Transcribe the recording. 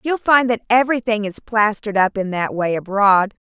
You'll find that everything is plastered up in that way abroad,